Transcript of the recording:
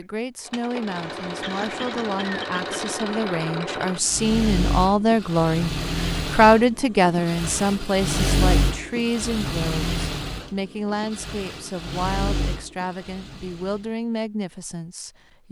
The Great Snowy Mountains, marshaled along the axis of the range, are seen in all their glory, crowded together in some places like trees and groves, making landscapes of wild, extravagant, bewildering magnificence,